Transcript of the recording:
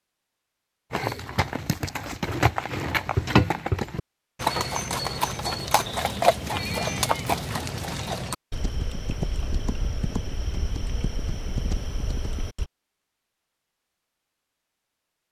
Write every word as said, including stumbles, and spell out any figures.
(no speech)